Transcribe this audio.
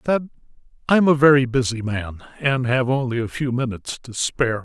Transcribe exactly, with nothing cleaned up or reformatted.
that I'm a very busy man and have only a few minutes to spare.